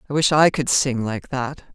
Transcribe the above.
I wish I could sing like that.